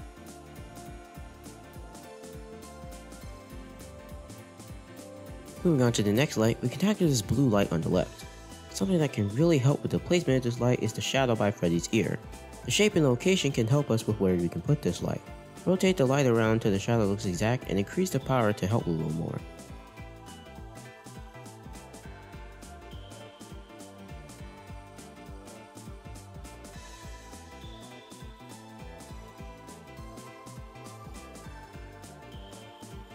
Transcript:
Moving on to the next light, we can tackle this blue light on the left. Something that can really help with the placement of this light is the shadow by Freddy's ear. The shape and location can help us with where we can put this light. Rotate the light around until the shadow looks exact and increase the power to help a little more.